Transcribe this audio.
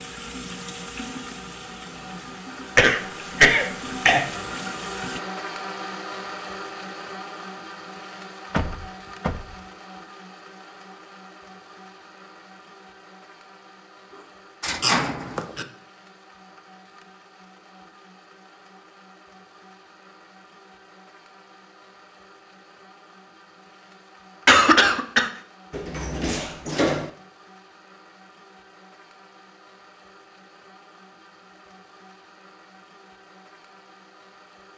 (no speech)